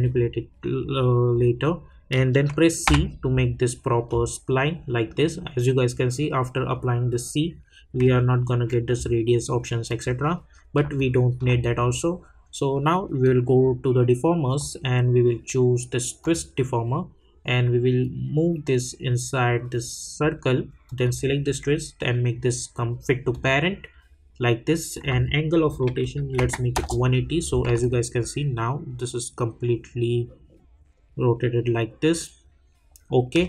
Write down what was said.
manipulate it later. And then press C to make this proper spline like this. As you guys can see, after applying the C, we are not gonna get this radius options etc, but we don't need that also. So now we will go to the deformers and we will choose this twist deformer, and we will move this inside this circle, then select this twist and make this come fit to parent like this. And angle of rotation, let's make it 180. So as you guys can see, now this is completely rotated like this. Okay,